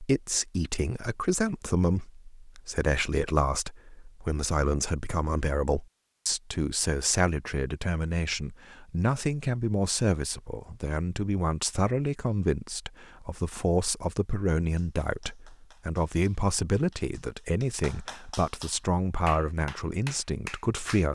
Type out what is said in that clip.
"It's eating a chrysanthemum," said Ashley at last, when the silence had become unbearable. To so salutary a determination nothing can be more serviceable than to be once thoroughly convinced of the force of the Pyrrhonian doubt, and of the impossibility that anything but the strong power of natural instinct could free us